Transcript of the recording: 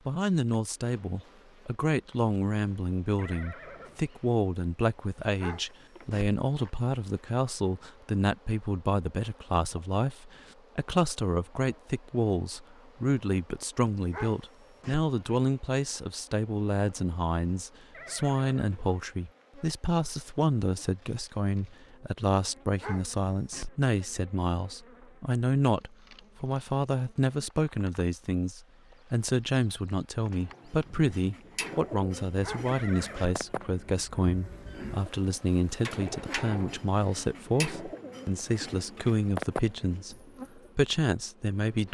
Behind the north stable, a great long rambling building, thick-walled and black with age, lay an older part of the castle than that peopled by the better class of life, a cluster of great thick walls, rudely but strongly built, now the dwelling place of stable lads and hinds, swine and poultry. "This passeth wonder," said Gascoyne, at last breaking the silence. "Nay," said Myles, "I know not, for my father hath never spoken of these things, and Sir James would not tell me. But prithee, what wrongs are there to right in this place?" quoth Gascoyne, after listening intently to the plan which Myles set forth, and ceaseless cooing of the pigeons. "Perchance there may be